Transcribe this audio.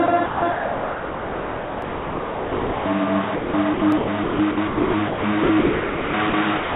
(no speech)